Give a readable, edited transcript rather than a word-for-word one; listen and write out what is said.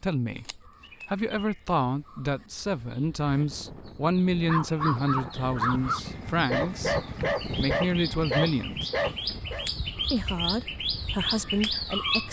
Tell me, have you ever thought that 7 times 1,700,000 francs make nearly 12 million? Gerard, her husband, an